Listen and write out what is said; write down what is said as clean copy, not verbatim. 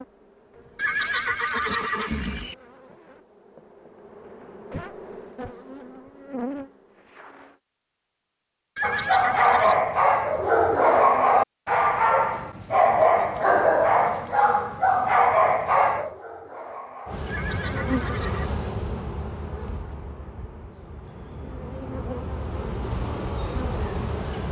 (no speech)